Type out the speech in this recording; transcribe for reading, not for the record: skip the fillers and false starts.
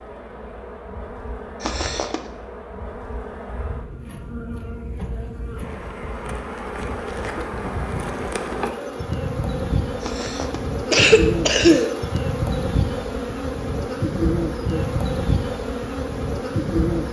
(no speech)